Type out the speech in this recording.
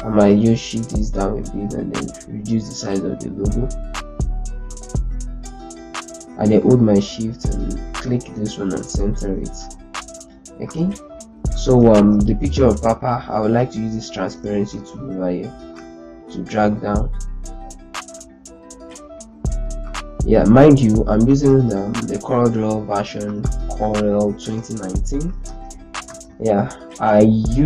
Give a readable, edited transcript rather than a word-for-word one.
I might just shift this down a bit and then reduce the size of the logo, and then hold my shift and click this one and center it. Okay, so the picture of Papa, I would like to use this transparency tool over here to drag down. Yeah, mind you, I'm using the CorelDRAW version Corel 2019. Yeah, I use